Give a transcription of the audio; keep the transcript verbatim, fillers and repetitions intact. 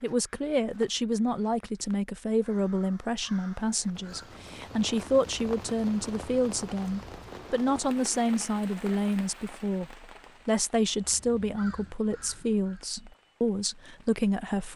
It was clear that she was not likely to make a favourable impression on passengers, and she thought she would turn into the fields again, but not on the same side of the lane as before, lest they should still be Uncle Pullet's fields. Looking at her